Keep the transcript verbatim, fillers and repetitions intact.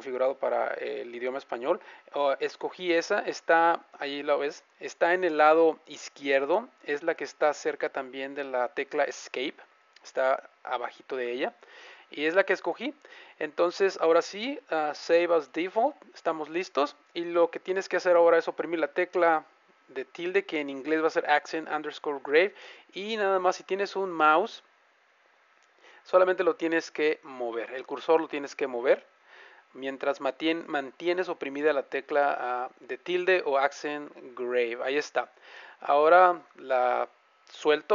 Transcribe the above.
configurado para el idioma español. Uh, escogí esa, está, ahí lo ves, está en el lado izquierdo, es la que está cerca también de la tecla Escape, está abajito de ella, y es la que escogí. Entonces ahora sí, uh, Save as Default, estamos listos, y lo que tienes que hacer ahora es oprimir la tecla de tilde, que en inglés va a ser accent underscore grave, y nada más si tienes un mouse, solamente lo tienes que mover, el cursor lo tienes que mover, mientras mantienes oprimida la tecla uh, de tilde o accent grave. Ahí está. Ahora la suelto.